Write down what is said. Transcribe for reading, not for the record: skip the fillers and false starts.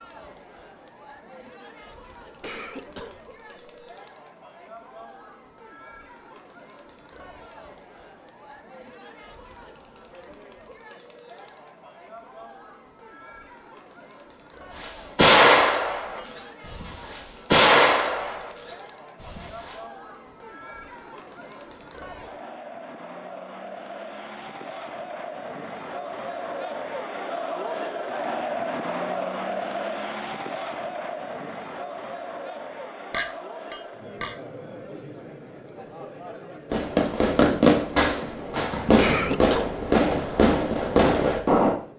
(no speech)